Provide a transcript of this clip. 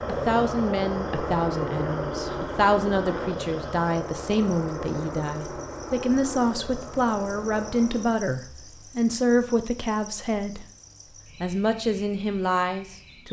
1,000 men, 1,000 animals, 1,000 other creatures die at the same moment that ye die. Thicken the sauce with flour rubbed into butter, and serve with the calf's head. As much as in him lies, to